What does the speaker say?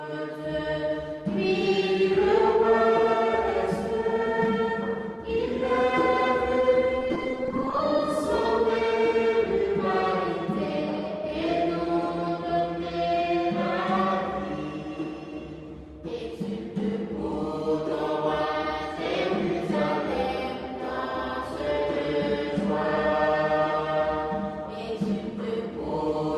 (no speech)